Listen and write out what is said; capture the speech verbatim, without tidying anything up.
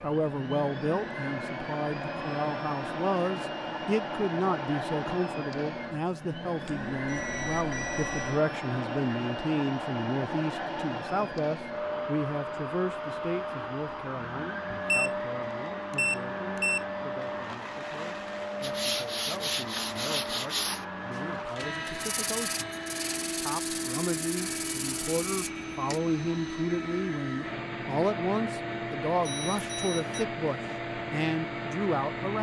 However well built and supplied the corral house was, it could not be so comfortable as the healthy granite dwelling. If the direction has been maintained from the northeast to the southwest, we have traversed the states of North Carolina, South Carolina, Georgia, Quebec, Mexico, Mexico South, and then a part of the Pacific Ocean. Tops rummaging the reporter, following him prudently, when all at once the dog rushed toward a thick bush and drew out a rabbit.